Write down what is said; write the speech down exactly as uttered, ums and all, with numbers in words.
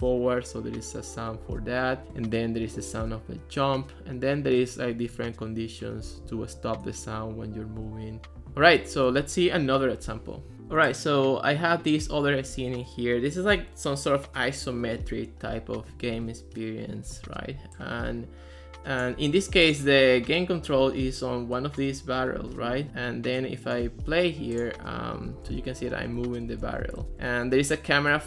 forward, so there is a sound for that, and then there is the sound of a jump, and then there is like different conditions to stop the sound when you're moving. All right, so let's see another example. All right, so I have this other scene in here. This is like some sort of isometric type of game experience, right? And and in this case, the game control is on one of these barrels, right? And then if I play here, um, so you can see that I'm moving the barrel, and there is a camera